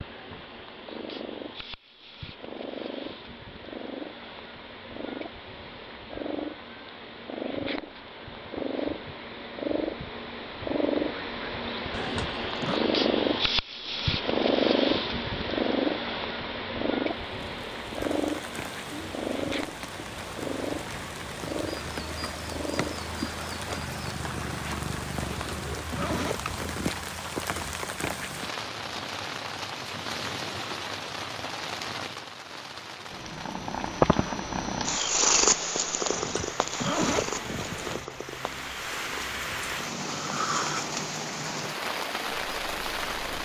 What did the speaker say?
(no speech)